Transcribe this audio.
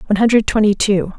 122.